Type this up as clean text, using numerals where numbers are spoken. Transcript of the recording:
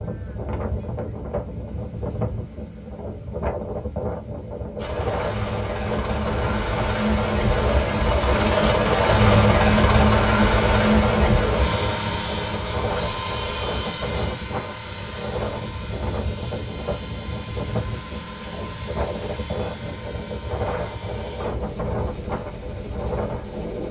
(no speech)